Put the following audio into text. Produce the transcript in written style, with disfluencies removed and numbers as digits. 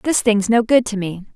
This thing's no good to me.